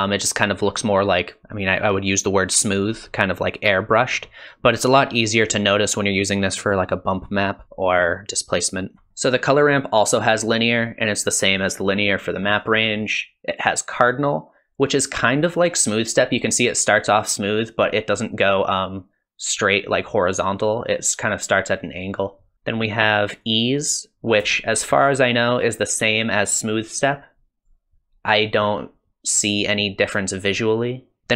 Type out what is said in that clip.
It just kind of looks more like, I mean, I would use the word smooth, kind of like airbrushed, but it's a lot easier to notice when you're using this for like a bump map or displacement. So the color ramp also has linear, and it's the same as the linear for the map range. It has cardinal, which is kind of like smooth step. You can see it starts off smooth, but it doesn't go straight like horizontal. It kind of starts at an angle. Then we have ease, which as far as I know is the same as smooth step. I don't see any difference visually.